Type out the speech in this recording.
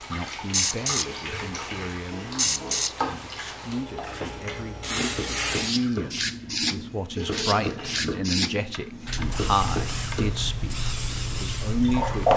not being buried with inferior minds and excluded from every intimate communion with what is bright and energetic and high, did speak, was only to